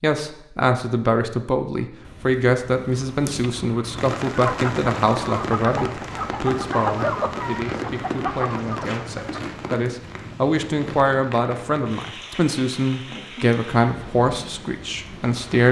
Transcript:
Yes, answered the barrister boldly, for he guessed that Mrs. Bensusan would scuffle back into the house like a rabbit to its burrow did he speak too plainly at the outset. That is, I wish to inquire about a friend of mine. Bensusan gave a kind of hoarse screech and stared